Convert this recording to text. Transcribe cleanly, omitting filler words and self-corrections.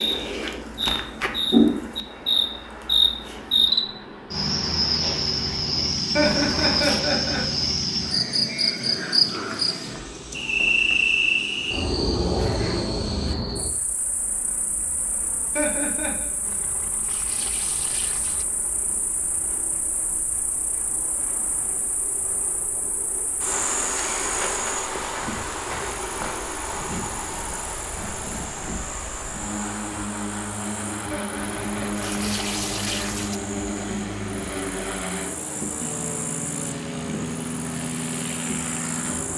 (no speech)